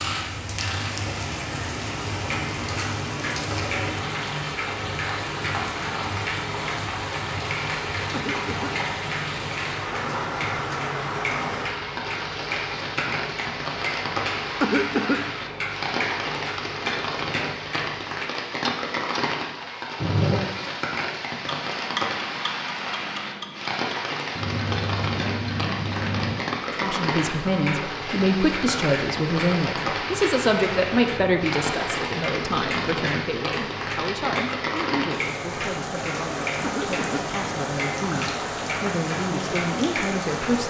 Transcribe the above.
Catching his companions, he made quick discharges with his aim rifle. This is a subject that might better be discussed at another time, returning Payload. Shall we charge? The Eagles will try to cut their bodies off as possible by the trees. However, the leaders, during the early part of their first